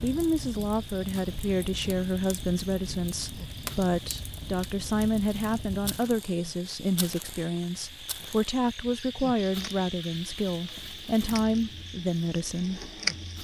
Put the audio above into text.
Even Mrs. Lawford had appeared to share her husband's reticence, but Dr. Simon had happened on other cases, in his experience, where tact was required rather than skill, and time than medicine.